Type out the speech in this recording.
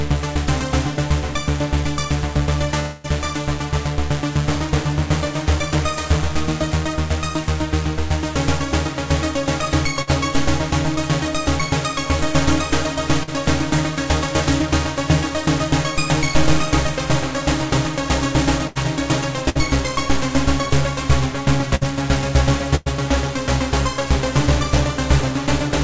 (no speech)